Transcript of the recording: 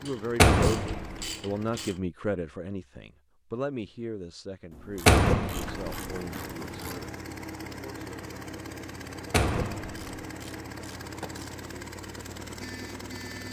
You were very devoted. It will not give me credit for anything, but let me hear this second proof yourself.